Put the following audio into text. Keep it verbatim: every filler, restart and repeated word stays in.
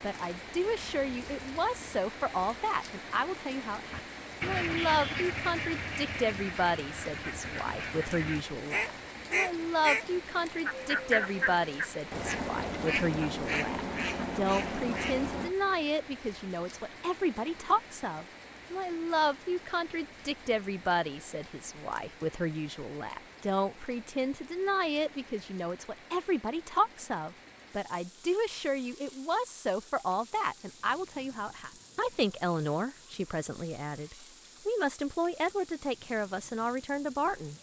But I do assure you it was so for all that, and I will tell you how it happened. "My love, you contradict everybody," said his wife, with her usual laugh. "My love, you contradict everybody," said his wife, with her usual laugh. "Don't pretend to deny it, because you know it's what everybody talks of." "My love, you contradict everybody," said his wife, with her usual laugh. "Don't pretend to deny it, because you know it's what everybody talks of." But I do assure you it was so for all that, and I will tell you how it happened. "I think, Elinor," she presently added, "we must employ Edward to take care of us in our return to Barton.